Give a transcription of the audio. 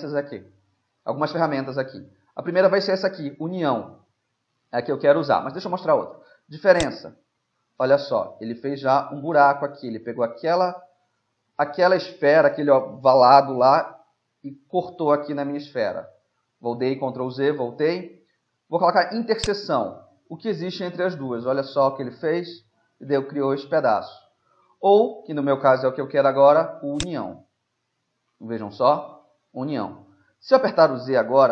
ferramentas aqui. A primeira vai ser essa aqui, união. É a que eu quero usar, mas deixa eu mostrar outra. Diferença. Olha só, ele fez já um buraco aqui. Ele pegou aquela esfera, aquele ovalado lá e cortou aqui na minha esfera. Voltei, Ctrl Z, voltei. Vou colocar interseção. O que existe entre as duas? Olha só o que ele fez e criou esse pedaço. Ou, que no meu caso é o que eu quero agora, união. Vejam só, união. Se eu apertar o Z agora,